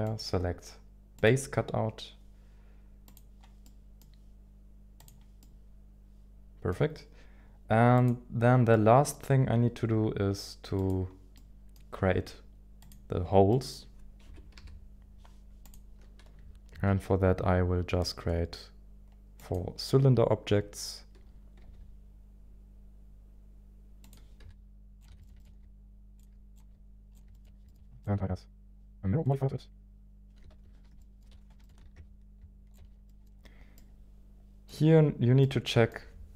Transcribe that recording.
select base cutout. Perfect. And then the last thing I need to do is to create the holes. And for that I will just create 4 cylinder objects. And I have a mirror modifier. Here you need to check